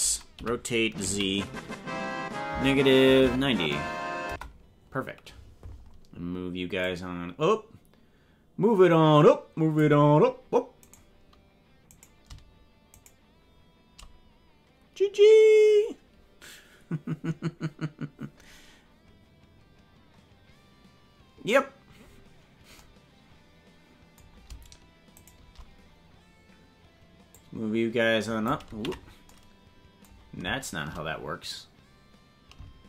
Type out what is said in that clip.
Rotate Z. -90. Perfect. And move you guys on up. Move it on up. Move it on up. Up. GG. Yep. Move you guys on up. Whoop. That's not how that works.